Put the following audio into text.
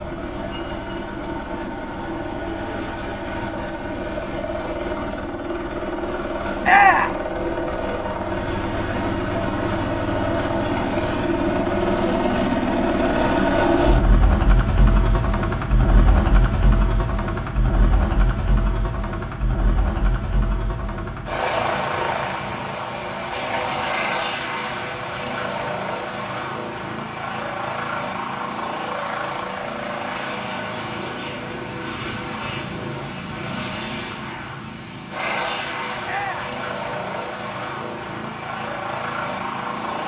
(no speech)